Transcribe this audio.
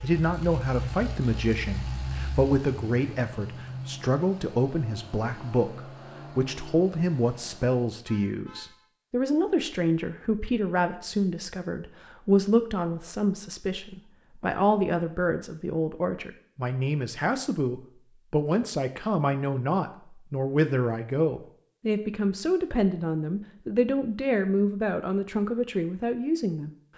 He did not know how to fight the magician, but with a great effort struggled to open his black book, which told him what spells to use. There was another stranger who Peter Rabbit soon discovered was looked on with some suspicion by all the other birds of the Old Orchard. "My name is Hassebu, but whence I come I know not, nor whither I go." They have become so dependent on them that they don't dare move about on the trunk of a tree without using them.